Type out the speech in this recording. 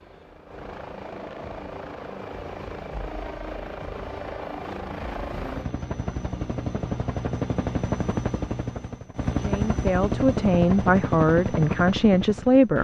Failed to attain by hard and conscientious labor.